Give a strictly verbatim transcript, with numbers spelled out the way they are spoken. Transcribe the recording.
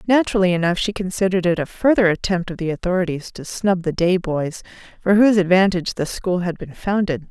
Naturally enough, she considered it a further attempt of the authorities to snub the day boys, for whose advantage the school had been founded.